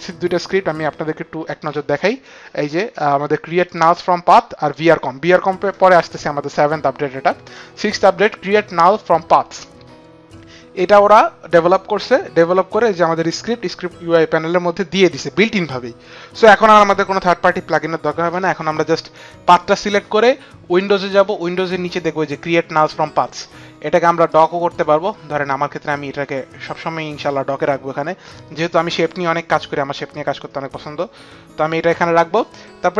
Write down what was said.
দুইটা স্ক্রিপ্ট আমি আপনাদেরকে একটু এক নজর দেখাই। এই যে আমাদের create নালস from path R VRComp পরে আসতেছে আমাদের 7th আপডেট, এটা 6th update create null from paths. এটা ওরা ডেভেলপ করে যে আমাদের স্ক্রিপ্ট UI প্যানেলের মধ্যে দিয়ে দিছে বিল্ট ইন ভাবেই। সো এখন আর আমাদের কোনো থার্ড পার্টি প্লাগইনের দরকার হবে না। এখন আমরা জাস্ট পাথটা সিলেক্ট করে উইন্ডোজে যাব, উইন্ডোজের নিচে দেখবো যে ক্রিয়েট নালস ফ্রম পাথস, এটাকে আমরা ডকও করতে পারবো। ধরেন আমার ক্ষেত্রে আমি এটাকে সবসময় ইনশাল্লাহ ডকে রাখবো এখানে, যেহেতু আমি শেপ নিয়ে অনেক কাজ করি, আমার শেপ নিয়ে কাজ করতে অনেক পছন্দ, তো আমি এটা এখানে রাখবো। তারপর